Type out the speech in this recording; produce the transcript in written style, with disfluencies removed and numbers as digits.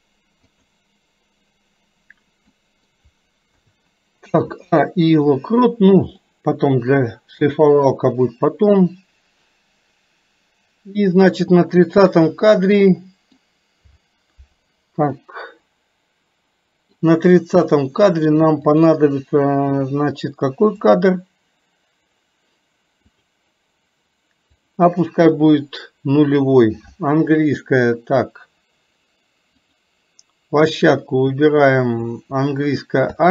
Так, и локрот, ну, потом для шлифовалка будет потом. И, значит, на 30-м кадре, так, на 30-м кадре нам понадобится, значит, какой кадр? А пускай будет нулевой, английская, так. Площадку выбираем, английская